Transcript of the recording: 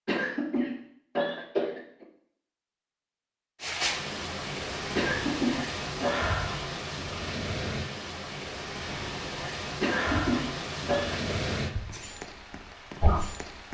(no speech)